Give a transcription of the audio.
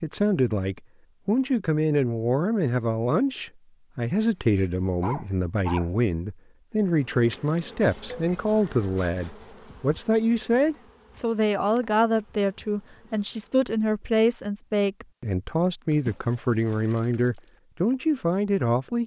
It sounded like, "Won't you come in and warm and have a lunch?" I hesitated a moment in the biting wind, then retraced my steps and called to the lad, "What's that you said?" So they all gathered thereto, and she stood in her place and spake, and tossed me the comforting reminder, "Don't you find it awfully